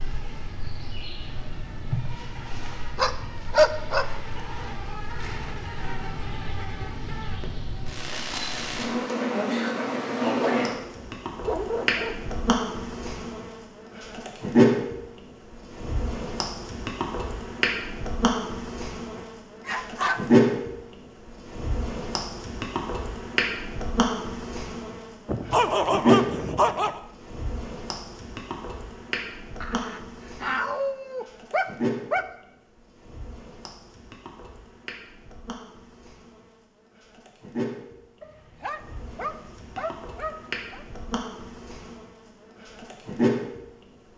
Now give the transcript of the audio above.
(no speech)